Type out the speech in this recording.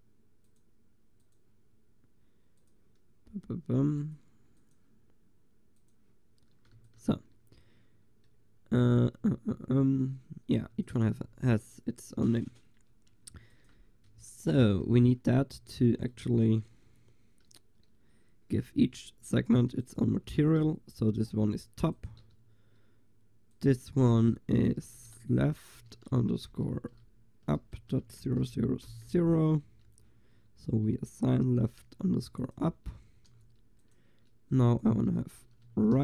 So. Yeah, each one has its own name. So we need that to actually give each segment its own material. So this one is top. This one is left underscore up.000. So we assign left underscore up. Now I want to have right